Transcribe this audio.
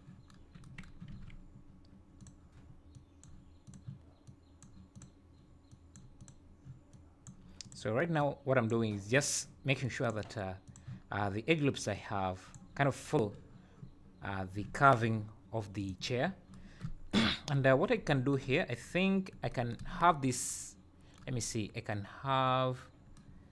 So right now what I'm doing is just making sure that the edge loops I have kind of follow the curving of the chair. And what I can do here, I think I can have this, let me see, I can have